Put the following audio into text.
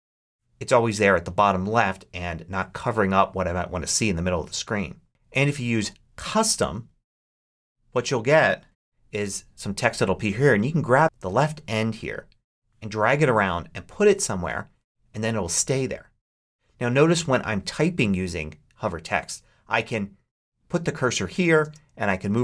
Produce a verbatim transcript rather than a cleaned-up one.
it's always there at the bottom left and not covering up what I might want to see in the middle of the screen. And if you use Custom, what you'll get is some text that'll appear here, and you can grab the left end here and drag it around and put it somewhere, and then it will stay there. Now notice when I'm typing using hover text I can put the cursor here and I can move